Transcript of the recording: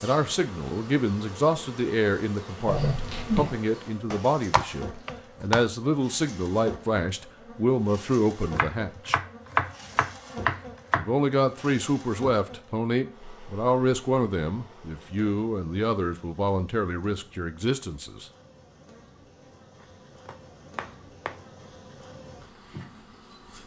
At our signal, Gibbons exhausted the air in the compartment, pumping it into the body of the ship, and as the little signal light flashed, Wilma threw open the hatch. "We've only got 3 swoopers left, Pony, but I'll risk one of them if you and the others will voluntarily risk your existences."